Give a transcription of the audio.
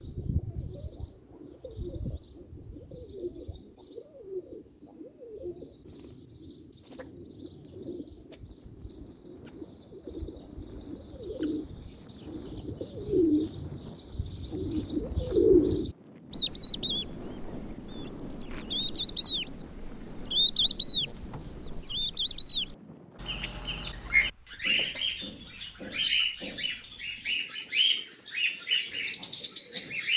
(no speech)